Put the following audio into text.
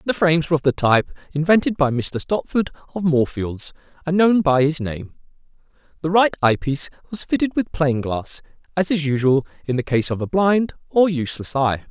The frames were of the type invented by Mr. Stopford of Moorfields and known by his name. The right eyepiece was fitted with plain glass, as is usual in the case of a blind or useless eye.